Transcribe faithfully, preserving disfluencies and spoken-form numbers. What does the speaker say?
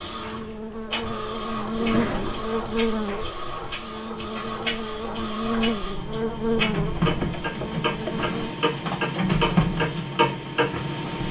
(no speech)